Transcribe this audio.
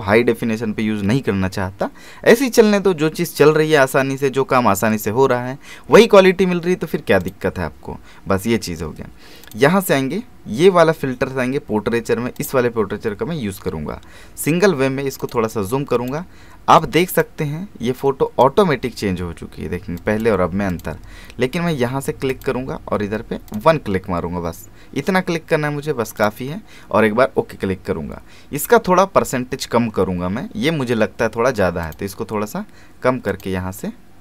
High definition पे use नहीं करना चाहता। ऐसे ही चलने दो, जो चीज़ चल रही है आसानी से, जो काम आसानी से हो रहा है, वही क्वालिटी मिल रही है, तो फिर क्या दिक्कत है आपको। बस ये चीज़ हो गया। यहाँ से आएंगे, ये वाला फिल्टर्स आएंगे पोर्ट्रेचर में, इस वाले पोर्ट्रेचर का मैं यूज़ करूँगा। सिंगल वे में इसको थोड़ा सा जूम करूँगा, आप देख सकते हैं ये फ़ोटो ऑटोमेटिक चेंज हो चुकी है, देखेंगे पहले और अब में अंतर। लेकिन मैं यहाँ से क्लिक करूँगा और इधर पे 1 क्लिक मारूँगा, बस इतना क्लिक करना है मुझे, बस काफ़ी है। और एक बार ओके क्लिक करूँगा। इसका थोड़ा परसेंटेज कम करूँगा मैं, ये मुझे लगता है थोड़ा ज़्यादा है, तो इसको थोड़ा सा कम करके यहाँ से